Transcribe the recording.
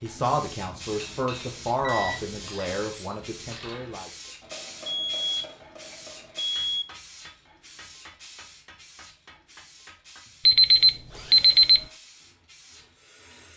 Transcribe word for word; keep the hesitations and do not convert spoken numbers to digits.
He saw the counselors first afar off in the glare of one of the temporary lights.